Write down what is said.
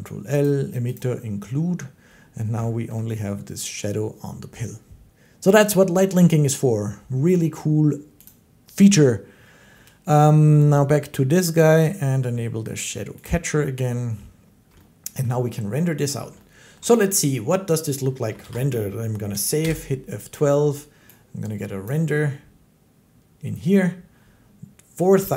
Control L, emitter, include, and now we only have this shadow on the pill. So that's what light linking is for. Really cool feature. Now back to this guy and enable the shadow catcher again. And now we can render this out. So let's see, what does this look like rendered? I'm gonna save, hit F12. I'm gonna get a render in here. 4,000.